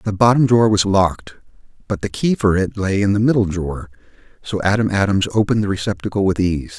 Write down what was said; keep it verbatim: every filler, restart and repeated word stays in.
The bottom drawer was locked, but the key for it lay in the middle drawer, so Adam Adams opened the receptacle with ease.